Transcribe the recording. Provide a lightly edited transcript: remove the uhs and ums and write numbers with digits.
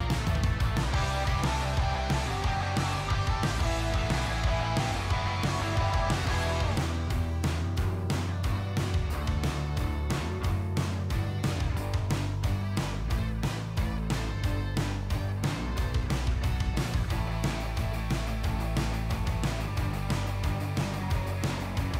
(no speech)